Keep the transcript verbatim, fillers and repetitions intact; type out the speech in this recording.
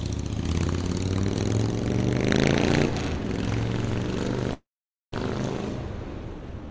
(no speech)